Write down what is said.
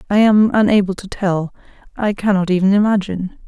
I am unable to tell. I cannot even imagine.